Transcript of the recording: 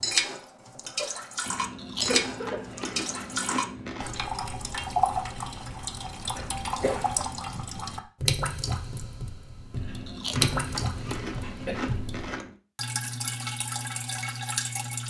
(no speech)